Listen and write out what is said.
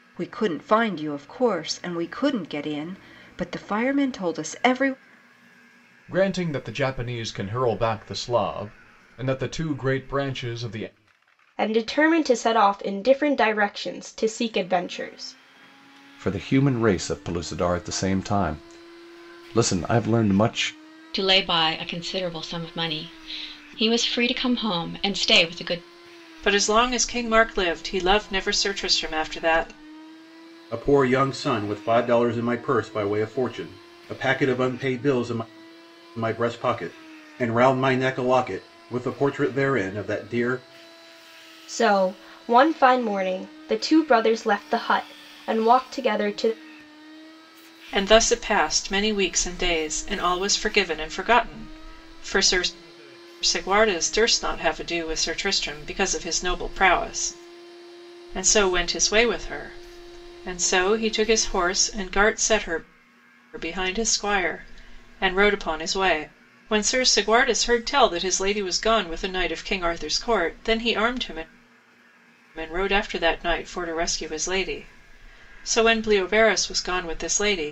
We couldn't find you, of course, and we couldn't get in, but the firemen told us Granting that the Japanese can hurl back the Slav, and that the two great branches of the and determined to set off in different directions to seek adventures. For the human race of Pellucidar at the same time. Listen, I've learned much. To lay by a considerable sum of money. He was free to come home and stay with a good. But as long as King Mark lived, he loved never Sir Tristram after that. A poor young son with $5 in my purse by way of fortune, a packet of unpaid bills in my breast pocket, and round my neck a locket, with a portrait therein of that dear. So, one fine morning, the two brothers left the hut, and walked together to. And thus it passed many weeks and days, and all was forgiven and forgotten. For Sir Segwarides durst not have ado with Sir Tristram because of his noble prowess, and so went his way with her. And so he took his horse, and gart set her behind his squire, and rode upon his way. When Sir Segwarides heard tell that his lady was gone with a knight of King Arthur's court, then he armed him and rode after that knight for to rescue his lady. So when Bleoberis was gone with this lady,